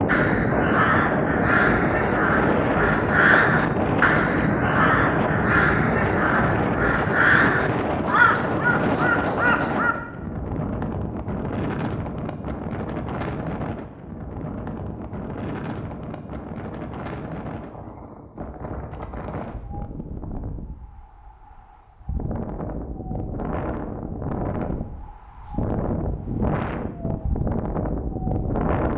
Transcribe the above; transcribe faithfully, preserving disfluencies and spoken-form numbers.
(no speech)